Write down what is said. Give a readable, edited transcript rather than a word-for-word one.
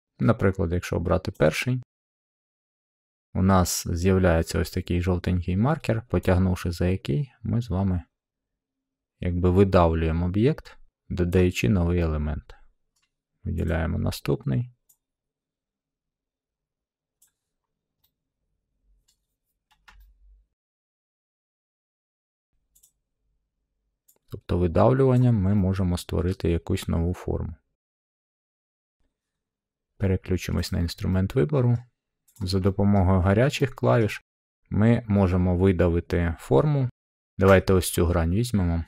Наприклад, якщо обрати перший, у нас з'являється ось такий жовтенький маркер, потягнувши за який ми з вами якби видавлюємо об'єкт, додаючи новий елемент. Виділяємо наступний. Тобто видавлюванням ми можемо створити якусь нову форму. Переключимось на інструмент вибору. За допомогою гарячих клавіш ми можемо видавити форму. Давайте ось цю грань візьмемо.